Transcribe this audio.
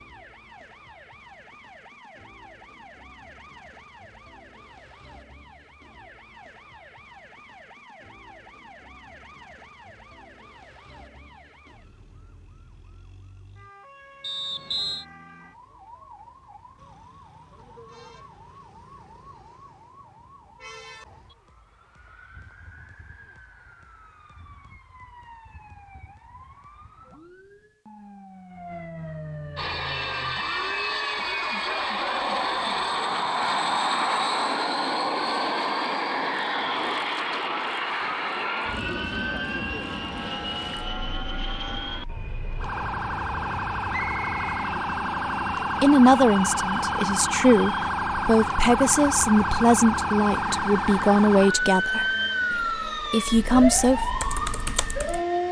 In another instant, it is true, both Pegasus and the pleasant light would be gone away together. If ye come so